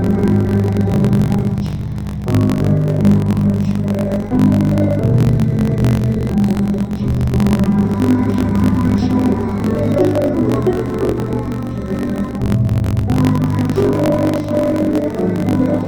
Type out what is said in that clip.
(no speech)